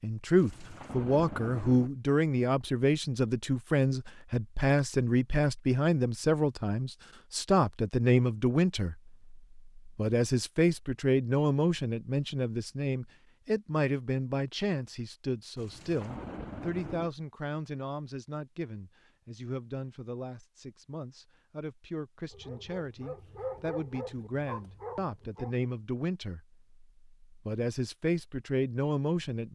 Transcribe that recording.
In truth, the walker, who, during the observations of the two friends, had passed and repassed behind them several times, stopped at the name of De Winter. But as his face betrayed no emotion at mention of this name, it might have been by chance he stood so still. 30,000 crowns in alms is not given, as you have done for the last 6 months, out of pure Christian charity. That would be too grand. Stopped at the name of De Winter. But as his face betrayed no emotion at